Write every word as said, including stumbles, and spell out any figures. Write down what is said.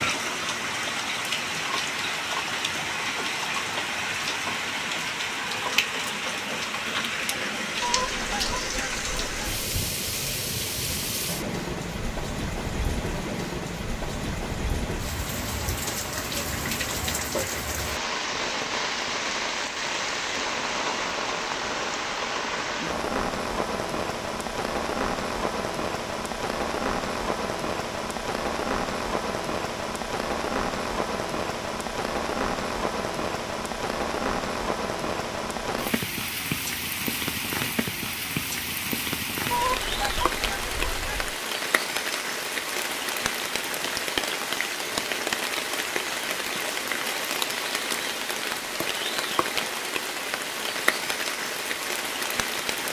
(no speech)